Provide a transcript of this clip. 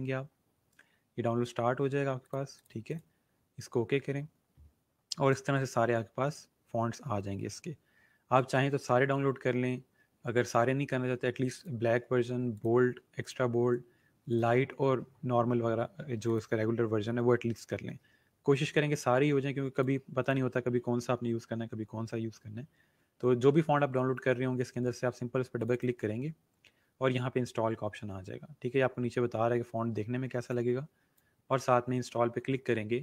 आप, ये download start हो जाएगा आपके पास, ठीक है। इसको ओके करें और इस तरह से सारे आपके पास फ़ॉन्ट्स आ जाएंगे इसके। आप चाहें तो सारे डाउनलोड कर लें, अगर सारे नहीं करना चाहते at least black version, bold, extra bold, light और नॉर्मल वगैरह जो इसका रेगुलर वर्जन है वो एटलीस्ट कर लें। कोशिश करेंगे सारी हो जाए, क्योंकि कभी पता नहीं होता कभी कौन सा आपने यूज़ करना है, कभी कौन सा यूज़ करना है। तो जो भी फ़ॉन्ट आप डाउनलोड कर रहे होंगे इसके अंदर से आप सिंपल इस पर डबल क्लिक करेंगे और यहाँ पे इंस्टॉल का ऑप्शन आ जाएगा, ठीक है। आपको नीचे बता रहा है कि फ़ॉन्ट देखने में कैसा लगेगा और साथ में इंस्टॉल पे क्लिक करेंगे